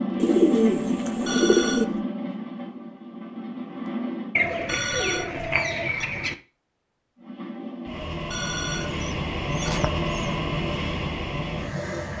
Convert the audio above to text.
(no speech)